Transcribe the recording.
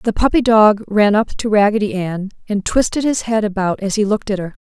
The puppy dog ran up to Raggedy Ann and twisted his head about as he looked at her.